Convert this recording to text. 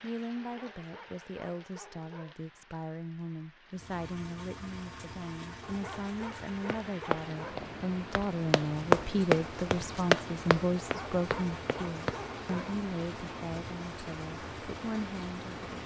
Kneeling by the bed was the eldest daughter of the expiring woman, reciting the litany of the dying, and the sons and another daughter and the daughter-in-law repeated the responses in voices broken with tears. When he laid the head on the pillow, put one hand over the